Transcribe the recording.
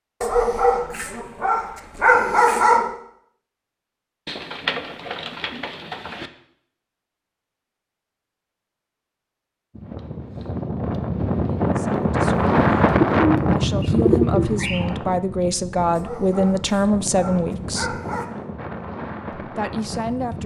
I shall heal him of his wound by the grace of God within the term of 7 weeks. That ye send after